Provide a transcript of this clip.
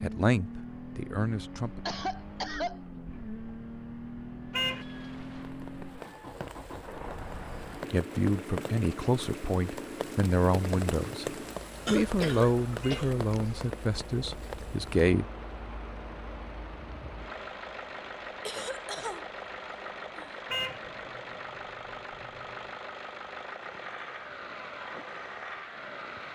At length, the earnest trumpet... yet viewed from any closer point than their own windows. Leave her alone, said Festus, his gaze.